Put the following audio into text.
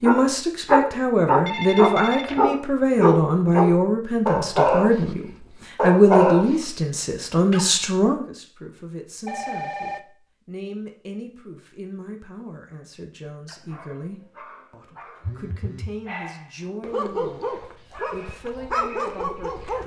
You must expect, however, that if I can be prevailed on by your repentance to pardon you, I will at least insist on the strongest proof of its sincerity. Name any proof in my power, answered Jones eagerly. Could contain his joy no longer, with filling me the bumper